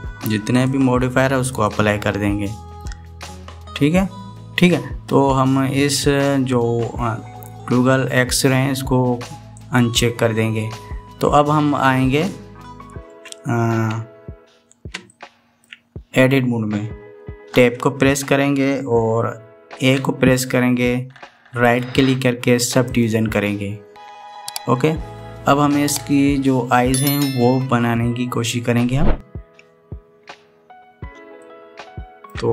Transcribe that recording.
जितने भी मॉडिफायर है उसको अप्लाई कर देंगे। ठीक है। तो हम इस जो गूगल एक्स-रे हैं इसको अनचेक कर देंगे। तो अब हम आएंगे एडिट मोड में, टैब को प्रेस करेंगे और ए को प्रेस करेंगे, राइट क्लिक करके सब डिवीज़न करेंगे। ओके, अब हम इसकी जो आइज़ हैं वो बनाने की कोशिश करेंगे हम।